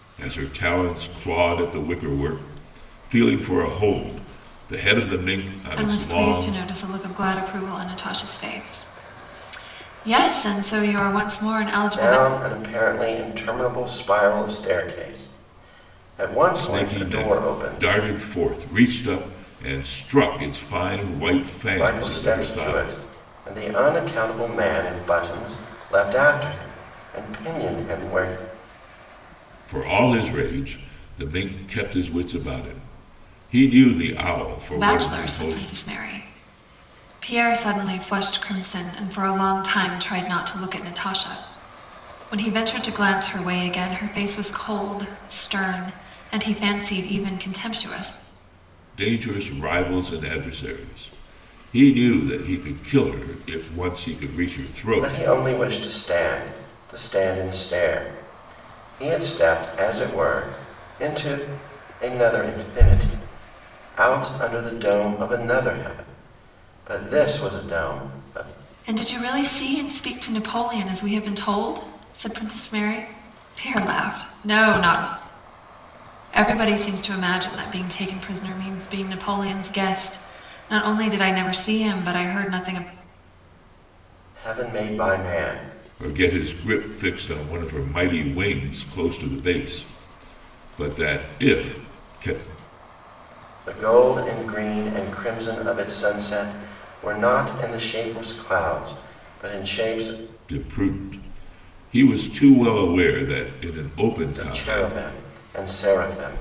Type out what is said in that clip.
As her talons clawed at the wickerwork, feeling for a hold, the head of the mink on its long... I was pleased to notice a look of glad approval on Natasha's face. Yes, and so you are once more an eligible... Down an apparently interminable spiral of staircase. At one point, a door opened. Darted forth, reached up, and struck its fine white fangs Michael stepped through it, and the unaccountable man in buttons leapt after him and pinioned him where... For all his rage, the mink kept his wits about him. He knew the owl for Bachelor, said Princess Mary. Pierre suddenly flushed crimson and for a long time tried not to look at Natasha. When he ventured to glance her way again, her face was cold, stern, and he fancied even contemptuous. Dangerous rivals and adversaries. He knew that he could kill her if once he could reach her throat. But he only wished to stand and stare. He had stepped, as it were, into another infinity, out under the dome of another heaven. But this was a dome of... And did you really see and speak to Napoleon as we have been told? Said Princess Mary. Pierre laughed. No, not... Everybody seems to imagine that being taken prisoner means being Napoleon's guest. Not only did I never see him, but I heard nothing of... Heaven made by man. Or get his grip fixed on one of her mighty wings close to the base. But that if kept... The gold and green and crimson of its sunset were not in the shapeless clouds, but in shapes of... Imprudent. He was too well aware that in an open combat... cherubim and seraphim